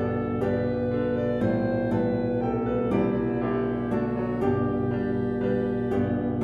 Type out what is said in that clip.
(no speech)